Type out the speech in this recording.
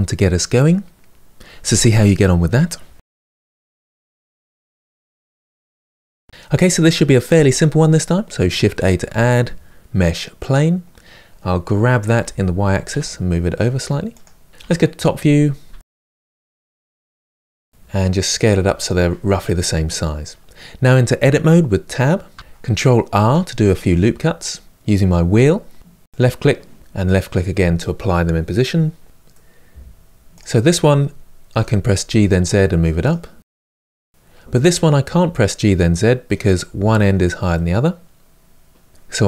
to get us going. So see how you get on with that. Okay, so this should be a fairly simple one this time. So Shift A to add mesh plane. I'll grab that in the y-axis and move it over slightly. Let's get to top view and just scale it up so they're roughly the same size. Now into edit mode with tab, Control R to do a few loop cuts using my wheel, left click and left click again to apply them in position. So this one I can press G then Z and move it up. But this one I can't press G then Z because one end is higher than the other. So